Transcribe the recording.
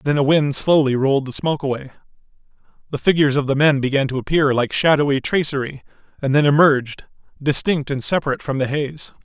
Then a wind slowly rolled the smoke away. The figures of the men began to appear like shadowy tracery, and then emerged, distinct and separate from the haze.